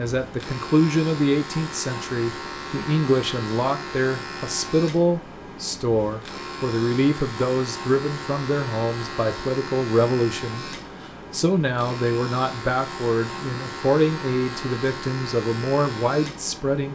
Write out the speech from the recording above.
as at the conclusion of the 18th century the English unlocked their hospitable store for the relief of those driven from their homes by political revolution, so now they were not backward in affording aid to the victims of a more widespreading